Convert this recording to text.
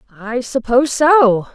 I suppose so.